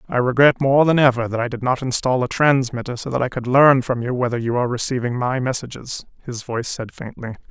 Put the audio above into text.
I regret more than ever that I did not install a transmitter so that I could learn from you whether you are receiving my messages," his voice said faintly.